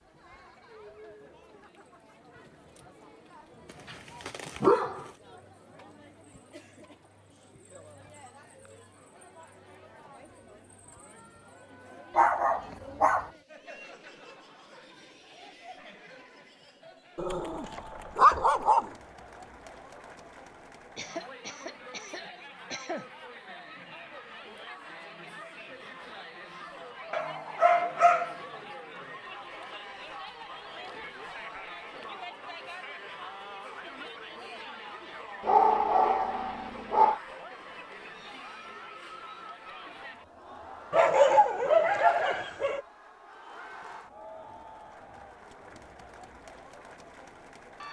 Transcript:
(no speech)